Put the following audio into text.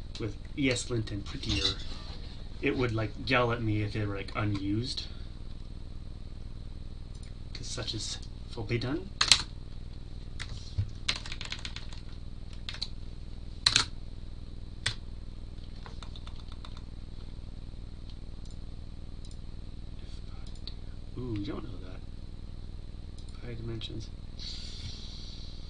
with ESLint and Prettier, it would like yell at me if they were like unused, because such is forbidden. Ooh, you don't know that. Pi dimensions.